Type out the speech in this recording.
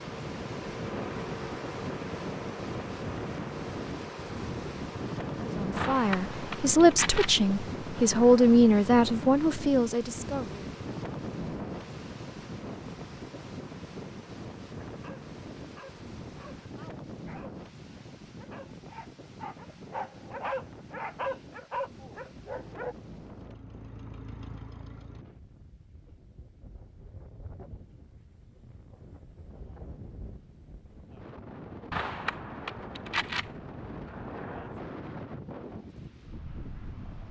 On fire, his lips twitching, his whole demeanor that of one who feels a discovery.